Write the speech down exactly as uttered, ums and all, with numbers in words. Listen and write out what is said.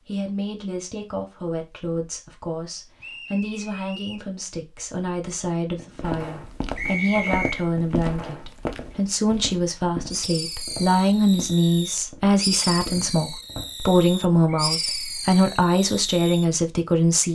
He had made Liz take off her wet clothes, of course, and these were hanging from sticks on either side of the fire, and he had wrapped her in a blanket, and soon she was fast asleep, lying on his knees as he sat and smoked, pouring from her mouth, and her eyes were staring as if they couldn't see